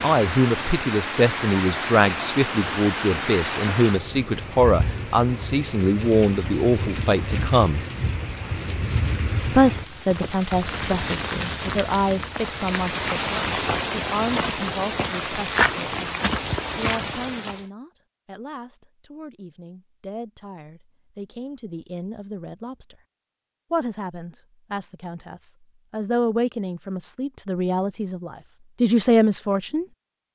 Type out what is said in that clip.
I, whom a pitiless destiny was dragged swiftly towards the abyss, and whom a secret horror unceasingly warned of the awful fate to come. "But," said the Countess breathlessly, with her eyes fixed on Monte Cristo, whose arms she convulsively pressed to her breast, "they are friends, are they not?" At last, toward evening, dead tired, they came to the Inn of the Red Lobster. "What has happened?" asked the Countess, as though awakening from a sleep to the realities of life. "Did you say a misfortune?"